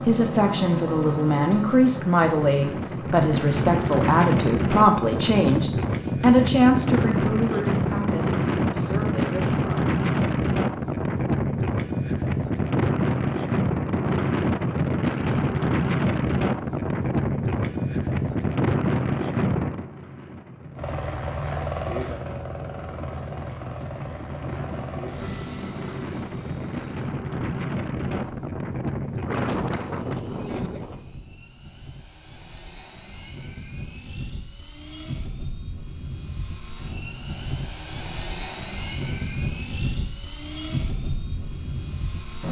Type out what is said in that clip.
His affection for the little man increased mightily, but his respectful attitude promptly changed, and a chance to reprove or discomfit his absurd enrichment.